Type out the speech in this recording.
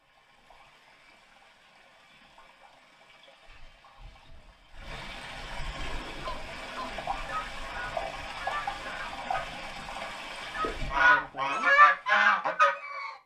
(no speech)